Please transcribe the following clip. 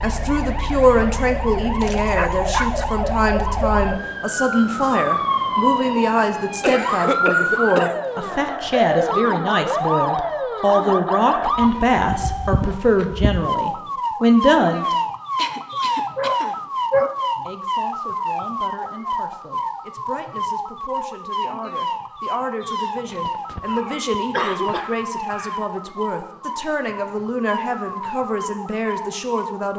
As through the pure and tranquil evening air there shoots from time to time a sudden fire, moving the eyes that steadfast were before. A fat shad is very nice boiled, although rock and bass are preferred generally. When done, egg sauce or drawn butter and parsley. Its brightness is proportioned to the ardor to the vision, and the vision equals what grace it has above its worth. The turning of the lunar heaven covers and bears the shores without